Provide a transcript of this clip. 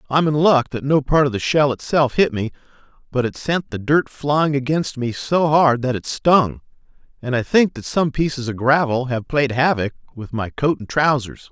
I'm in luck that no part of the shell itself hit me, but it sent the dirt flying against me so hard that it stung, and I think that some pieces of gravel have played havoc with my coat and trousers.